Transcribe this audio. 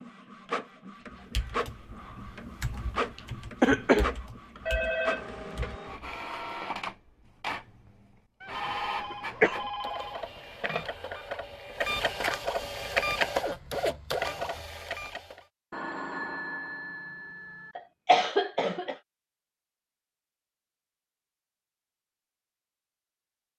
(no speech)